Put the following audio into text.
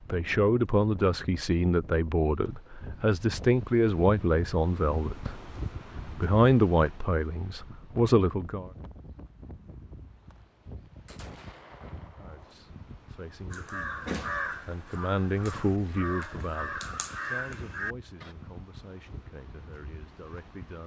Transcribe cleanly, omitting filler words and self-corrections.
They showed upon the dusky scene that they bordered, as distinctly as white lace on velvet. Behind the white palings was a little garden house facing the heath and commanding a full view of the valley. Sounds of voices in conversation came to her ears directly down